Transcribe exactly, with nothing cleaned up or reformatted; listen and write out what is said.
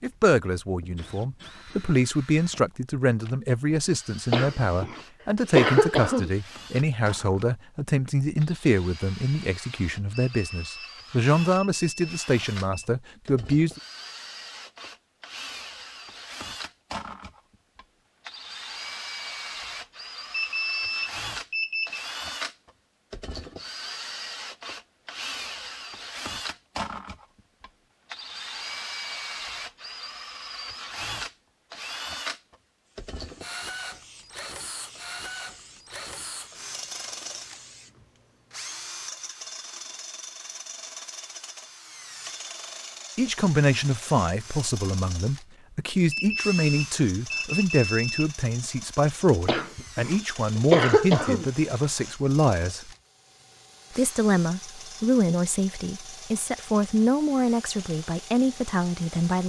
If burglars wore uniform, the police would be instructed to render them every assistance in their power and to take into custody any householder attempting to interfere with them in the execution of their business. The gendarme assisted the station master to abuse Each combination of five possible among them accused each remaining two of endeavouring to obtain seats by fraud, and each one more than hinted that the other six were liars. This dilemma, ruin or safety, is set forth no more inexorably by any fatality than by